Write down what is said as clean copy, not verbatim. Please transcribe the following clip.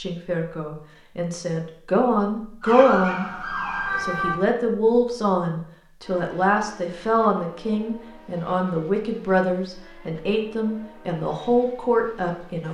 Chinferco and said, "Go on, go on." So he led the wolves on, till at last they fell on the king and on the wicked brothers, and ate them and the whole court up in a